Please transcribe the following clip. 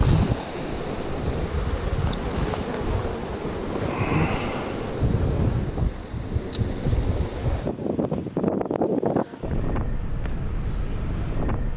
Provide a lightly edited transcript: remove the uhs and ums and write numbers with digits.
(no speech)